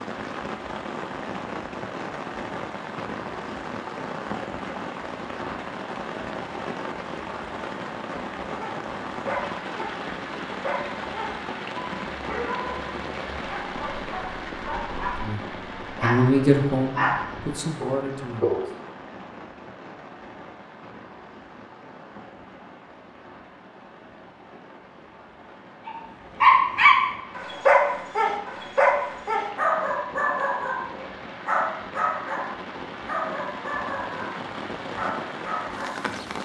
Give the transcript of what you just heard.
When we get home, put some water to melt.